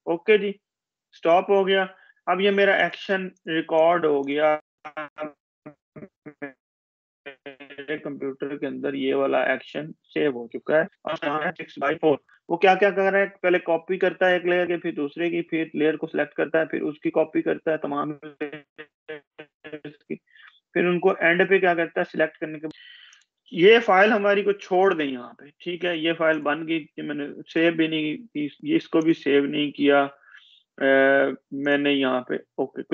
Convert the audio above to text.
Okay जी, stop हो गया। अब ये मेरा एक्शन रिकॉर्ड हो गया मेरे कंप्यूटर के अंदर, ये वाला एक्शन सेव हो चुका है। और 6x4 वो क्या क्या कर रहा है, पहले कॉपी करता है एक लेयर के, फिर दूसरे की, फिर लेयर को सिलेक्ट करता है, फिर उसकी कॉपी करता है तमाम की, फिर उनको एंड पे क्या करता है सिलेक्ट करने के। ये फाइल हमारी को छोड़ दें यहाँ पे, ठीक है। ये फाइल बन गई, मैंने सेव भी नहीं की, इसको भी सेव नहीं किया मैंने यहाँ पे, ओके।